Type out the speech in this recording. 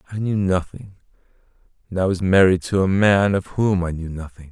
I knew nothing, and I was married to a man of whom I knew nothing.